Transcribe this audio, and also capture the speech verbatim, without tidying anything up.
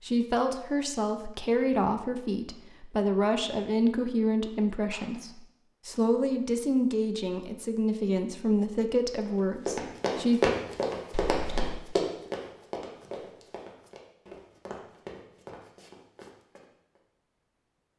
She felt herself carried off her feet by the rush of incoherent impressions. Slowly disengaging its significance from the thicket of words, she